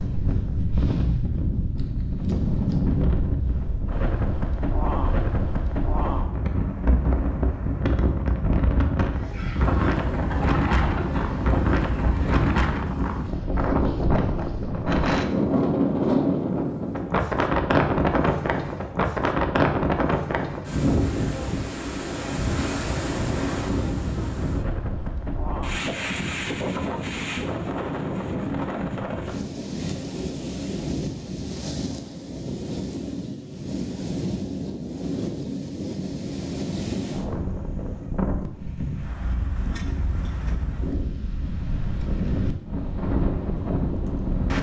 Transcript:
(no speech)